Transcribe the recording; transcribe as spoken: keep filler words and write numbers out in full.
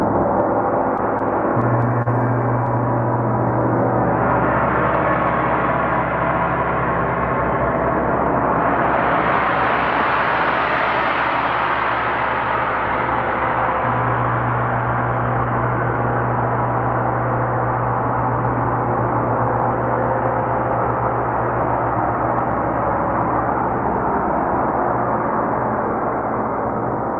(no speech)